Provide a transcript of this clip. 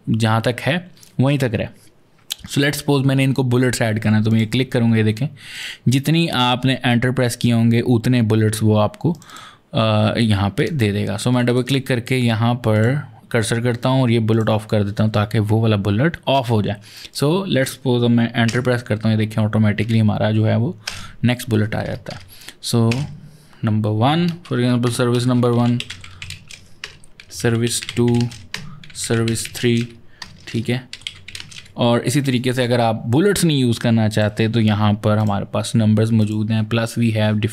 जहाँ तक है वहीं तक रहे। सो लेट्स सपोज मैंने इनको बुलेट्स ऐड करना है, तो मैं ये क्लिक करूँगा, ये देखें जितनी आपने एंटर प्रेस किए होंगे उतने बुलेट्स वो आपको यहाँ पे दे देगा। सो मैं डबल क्लिक करके यहाँ पर कर्सर करता हूँ और ये बुलेट ऑफ कर देता हूँ ताकि वो वाला बुलेट ऑफ हो जाए। सो लेट्स सपोज मैं एंटर प्रेस करता हूँ, ये देखिए ऑटोमेटिकली हमारा जो है वो नेक्स्ट बुलेट आ जाता है। So number 1 for example service number 1, service 2, service 3, ठीक है। और इसी तरीके से अगर आप बुलेट्स नहीं यूज़ करना चाहते तो यहाँ पर हमारे पास नंबर्स मौजूद हैं, प्लस वी हैव